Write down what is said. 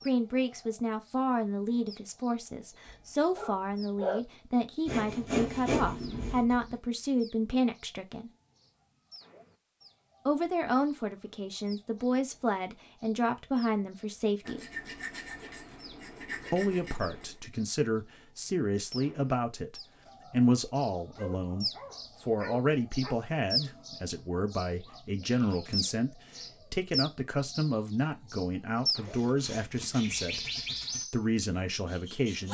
Green Breeks was now far in the lead of his forces, so far in the lead that he might have been cut off, had not the pursued been panic stricken. Over their own fortifications the boys fled and dropped behind them for safety. Wholly apart to consider seriously about it, and was all alone, for already people had, as it were by a general consent, taken up the custom of not going out of doors after sunset, the reason I shall have occasion